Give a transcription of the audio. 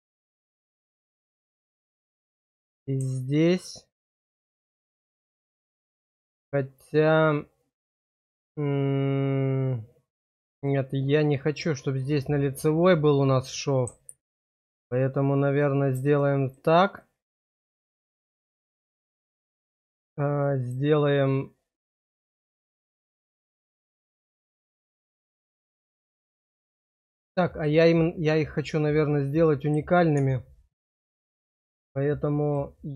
И здесь. Хотя... Нет, я не хочу, чтобы здесь на лицевой был у нас шов. Поэтому, наверное, сделаем так. Сделаем... Так, а я их хочу, наверное, сделать уникальными. Поэтому